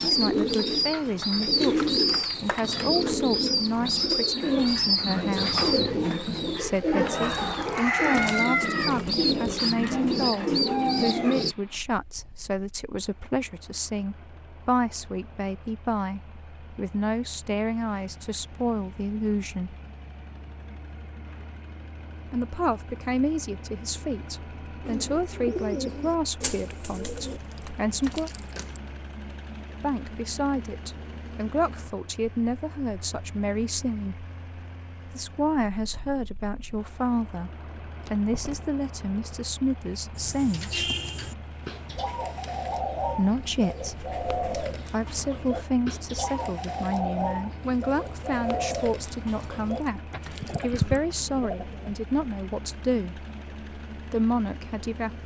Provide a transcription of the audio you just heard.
She's like the good fairies in the book, and has all sorts of nice pretty things in her house," said Betty, enjoying a last hug of the fascinating doll, whose lids would shut so that it was a pleasure to sing "Bye, sweet baby, bye," with no staring eyes to spoil the illusion. And the path became easier to his feet. Then 2 or 3 blades of grass appeared upon it, and some bank beside it, and Gluck thought he had never heard such merry singing. "The Squire has heard about your father, and this is the letter Mr. Smithers sends." "Not yet. I've several things to settle with my new man." When Gluck found that Schwartz did not come back, he was very sorry and did not know what to do. The monarch had evaporated.